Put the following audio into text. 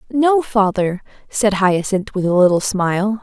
"No, father," said Hyacinth with a little smile.